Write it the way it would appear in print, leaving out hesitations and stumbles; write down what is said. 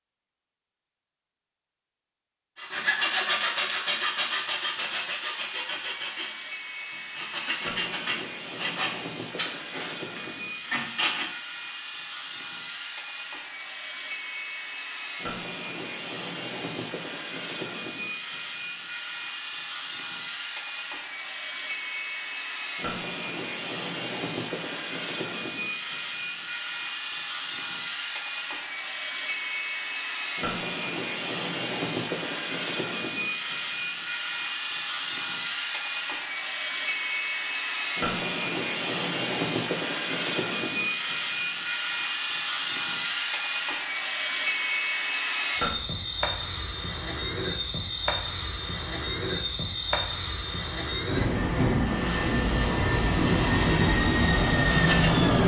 (no speech)